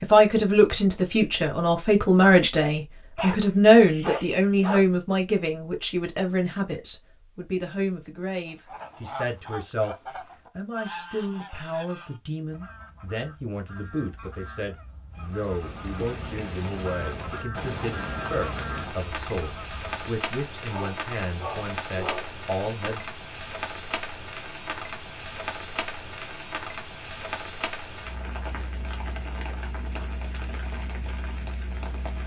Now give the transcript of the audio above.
If I could have looked into the future on our fatal marriage day, and could have known that the only home of my giving which she would ever inhabit would be the home of the grave. She said to herself, "Am I still in the power of the demon?" Then he wanted the boot, but they said, "No, we won't give him away." It consisted first of a sword, with which in one's hand one said, "All had